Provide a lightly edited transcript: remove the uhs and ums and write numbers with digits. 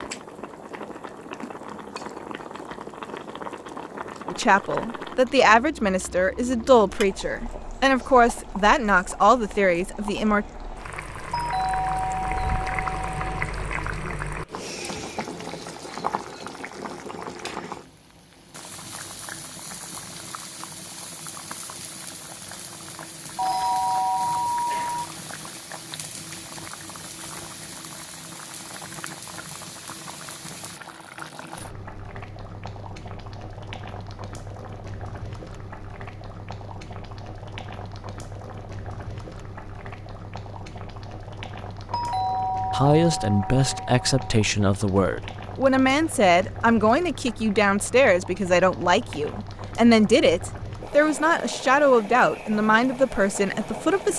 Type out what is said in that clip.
Chapel, that the average minister is a dull preacher. And of course, that knocks all the theories of the highest and best acceptation of the word. When a man said, "I'm going to kick you downstairs because I don't like you," and then did it, there was not a shadow of doubt in the mind of the person at the foot of the